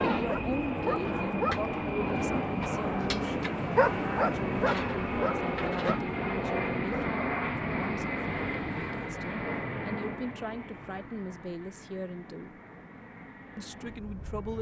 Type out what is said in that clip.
Your engagement incorporates solution during activities like collaborating with Jeremy forms of protesting, and you've been trying to frighten Miss Bayliss here into. Stricken with trouble